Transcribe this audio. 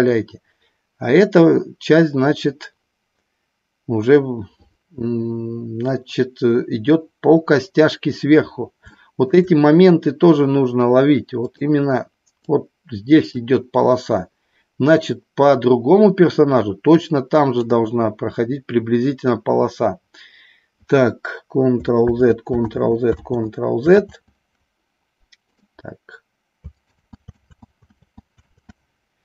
А эта часть, значит, уже, значит, идет по костяшке сверху. Вот эти моменты тоже нужно ловить. Вот именно вот здесь идет полоса. Значит, по другому персонажу точно там же должна проходить приблизительно полоса. Так, Ctrl-Z, Ctrl-Z, Ctrl-Z. Так.